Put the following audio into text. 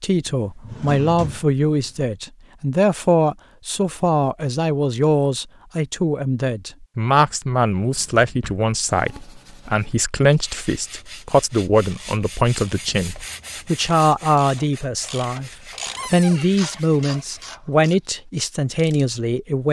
Tito, my love for you is dead, and therefore, so far as I was yours, I too am dead. Mark's man moved slightly to one side, and his clenched fist caught the warden on the point of the chin. Which are our deepest life. And in these moments, when it instantaneously